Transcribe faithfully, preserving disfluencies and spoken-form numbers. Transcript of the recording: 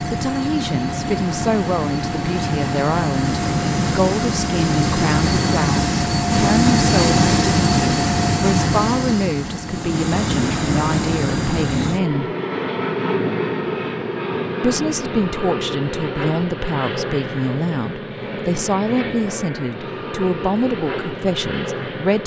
The Tahitians fitting so well into the beauty of their island, gold of skin and crowned with flowers, carrying themselves with dignity, were as far removed as could be imagined from the idea of pagan men. Prisoners had been tortured until beyond the power of speaking aloud. They silently assented to abominable confessions read